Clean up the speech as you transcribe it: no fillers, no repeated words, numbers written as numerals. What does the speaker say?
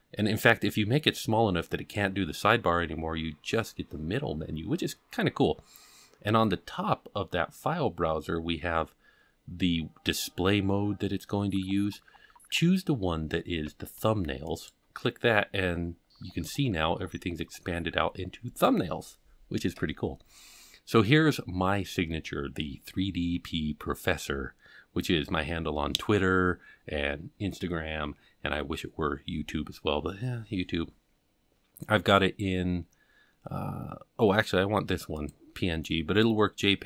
And in fact, if you make it small enough that it can't do the sidebar anymore, you just get the middle menu, which is kind of cool. And on the top of that file browser, we have the display mode that it's going to use. Choose the one that is the thumbnails. Click that and you can see now everything's expanded out into thumbnails, which is pretty cool. So here's my signature, the 3DP Professor, which is my handle on Twitter and Instagram, and I wish it were YouTube as well, but yeah, YouTube. I've got it in, oh, actually I want this one, PNG, but it'll work JPEG.